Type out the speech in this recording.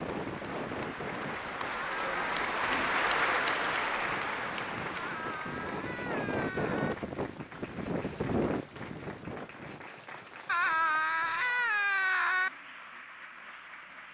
(no speech)